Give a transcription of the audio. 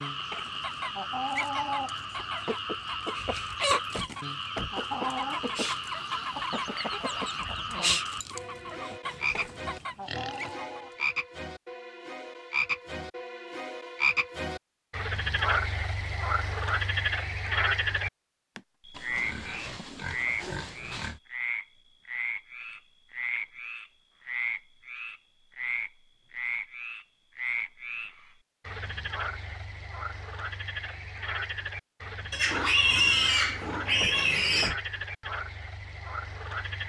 (no speech)